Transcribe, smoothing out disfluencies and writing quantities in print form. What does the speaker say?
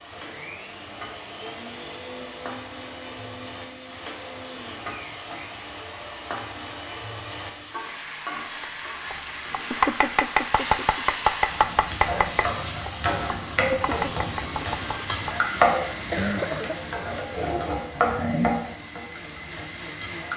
(no speech)